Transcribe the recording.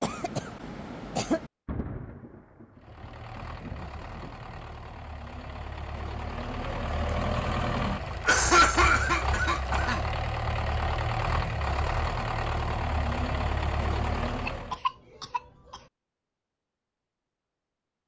(no speech)